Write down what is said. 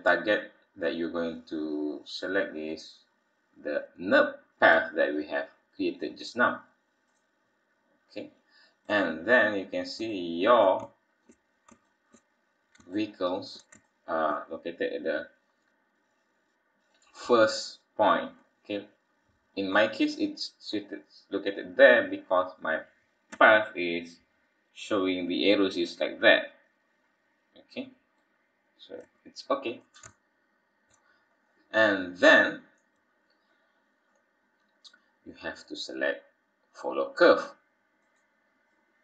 target that you're going to select is the NURB path that we have created just now. Okay, and then you can see your vehicles are located at the first point. Okay, in my case it's located there because my path is showing the arrows is like that. Okay, so it's okay. And then you have to select follow curve.